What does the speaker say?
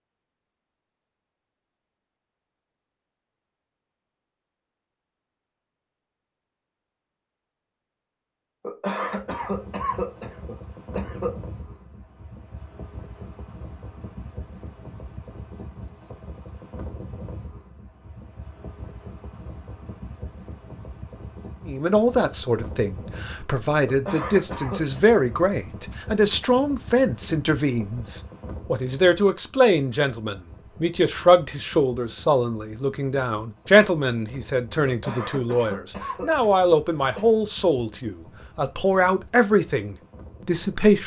And all that sort of thing, provided the distance is very great, and a strong fence intervenes. What is there to explain, gentlemen? Mitya shrugged his shoulders sullenly, looking down. Gentlemen, he said, turning to the two lawyers, now I'll open my whole soul to you. I'll pour out everything. Dissipation